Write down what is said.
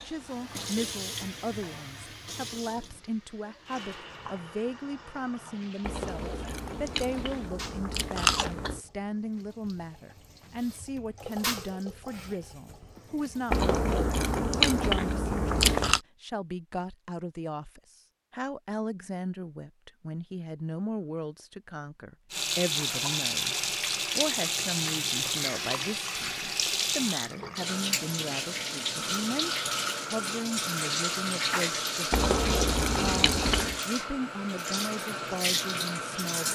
Chisel, Nizzle, and other ones have lapsed into a habit of vaguely promising themselves that they will look into that outstanding little matter and see what can be done for Drizzle, who is not when Jarndyce shall be got out of the office. How Alexander wept when he had no more worlds to conquer, everybody knows, or has some reason to know by this time, the matter having been rather frequently mentioned. Hovering in the rhythm of great drooping on the gunnels of barges and small